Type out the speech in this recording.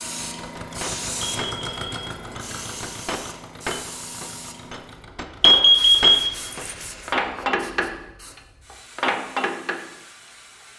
(no speech)